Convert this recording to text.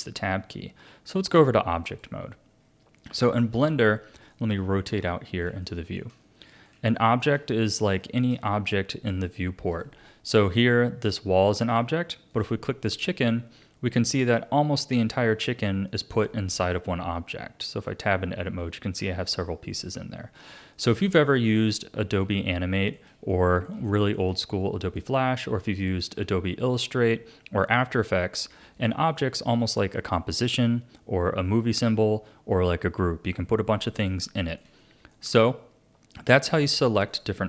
the tab key. So let's go over to object mode. So in Blender, let me rotate out here into the view. An object is like any object in the viewport. So here, this wall is an object, but if we click this chicken, we can see that almost the entire chicken is put inside of one object. So if I tab into edit mode, you can see I have several pieces in there. So if you've ever used Adobe Animate or really old school Adobe Flash, or if you've used Adobe Illustrate or After Effects, an object's almost like a composition or a movie symbol or like a group. You can put a bunch of things in it. So that's how you select different